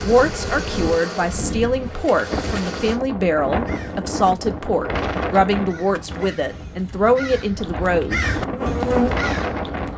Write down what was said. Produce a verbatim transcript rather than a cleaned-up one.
Warts are cured by stealing pork from the family barrel of salted pork, rubbing the warts with it, and throwing it into the road.